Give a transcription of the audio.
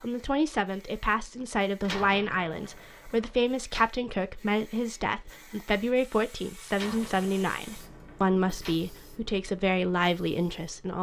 On the 27th, it passed in sight of the Hawaiian Islands, where the famous Captain Cook met his death on February 14, 1779. One must be who takes a very lively interest in all